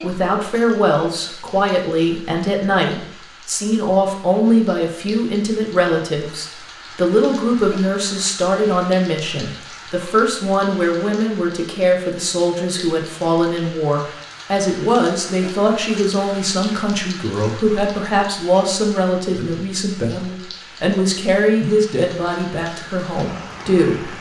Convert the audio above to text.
without farewells, quietly and at night, seen off only by a few intimate relatives, the little group of nurses started on their mission, the first one where women were to care for the soldiers who had fallen in war. As it was, they thought she was only some country girl who had perhaps lost some relative in a recent battle and was carrying his dead body back to her home.